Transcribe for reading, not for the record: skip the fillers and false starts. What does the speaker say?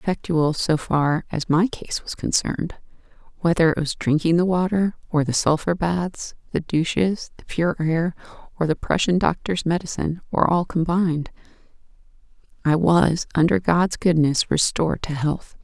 effectual so far as my case was concerned. Whether it was drinking the water, or the sulfur baths, the douches, the pure air, or the Prussian doctor's medicine, or all combined, I was, under God's goodness, restored to health.